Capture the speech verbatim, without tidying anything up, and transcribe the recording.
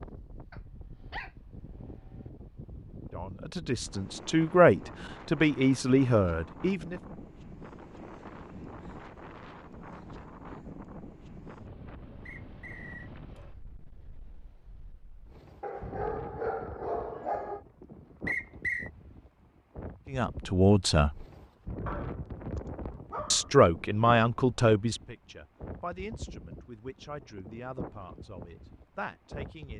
On at a distance too great to be easily heard, even if up towards her. Stroke in my Uncle Toby's picture by the instrument with which I drew the other parts of it, that taking in